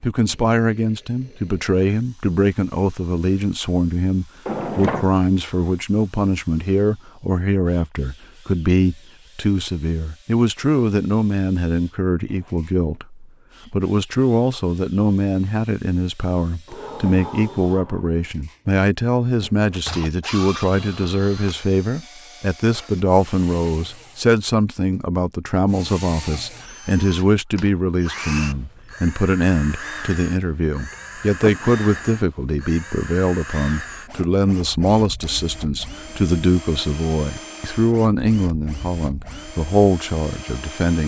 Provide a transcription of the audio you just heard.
to conspire against him, to betray him, to break an oath of allegiance sworn to him, were crimes for which no punishment here or hereafter could be too severe. It was true that no man had incurred equal guilt, but it was true also that no man had it in his power to make equal reparation. May I tell His Majesty that you will try to deserve his favor? At this Godolphin rose, said something about the trammels of office and his wish to be released from them, and put an end to the interview. Yet they could with difficulty be prevailed upon to lend the smallest assistance to the Duke of Savoy. He threw on England and Holland the whole charge of defending